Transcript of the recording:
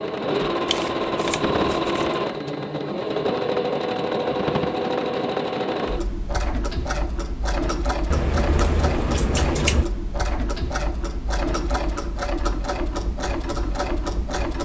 (no speech)